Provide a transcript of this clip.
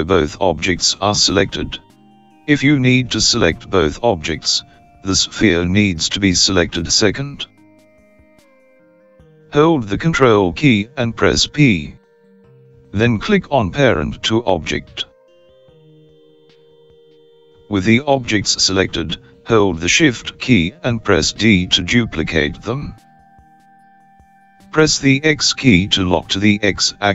both objects are selected. If you need to select both objects, the sphere needs to be selected second. Hold the Ctrl key and press P. Then click on Parent to Object. With the objects selected, hold the Shift key and press D to duplicate them. Press the X key to lock to the X axis.